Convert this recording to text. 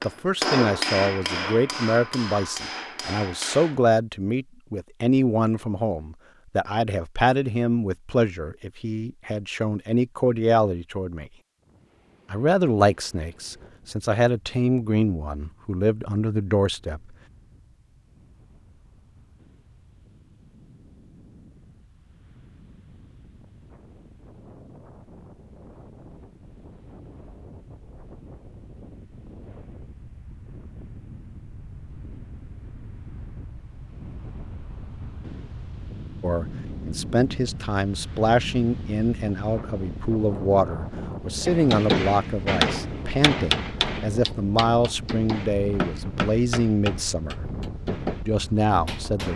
The first thing I saw was the great American bison, and I was so glad to meet with anyone from home that I'd have patted him with pleasure if he had shown any cordiality toward me. I rather like snakes, since I had a tame green one who lived under the doorstep. And spent his time splashing in and out of a pool of water or sitting on a block of ice, panting as if the mild spring day was blazing midsummer. "Just now," said the